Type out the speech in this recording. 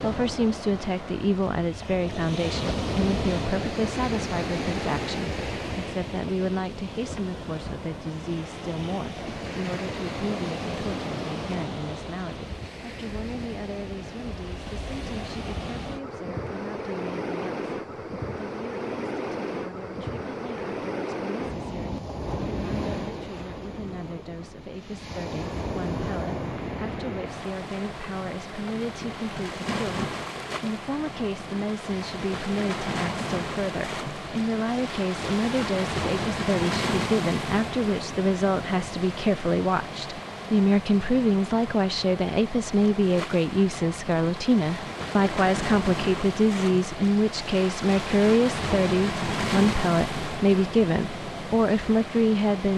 Sulfur seems to attack the evil at its very foundation, and we feel perfectly satisfied with its action, except that we would like to hasten the course of the disease still more, in order to alleviate the tortures inherent in this malady. After one or the other of these remedies, the symptoms should be carefully observed without doing anything else. The view is instituting whatever treatment may afterwards be necessary, and round up the treatment with another dose of Apis verde, 1 pellet, after which the organic power is permitted to complete the cure. In the former case, the medicine should be permitted to act still further. In the latter case, another dose of Apis verde should be given, after which the result has to be carefully watched. The American provings likewise show that Apis may be of great use in scarlatina, likewise complicate the disease, in which case Mercurius 30, 1 pellet, may be given, or if mercury had been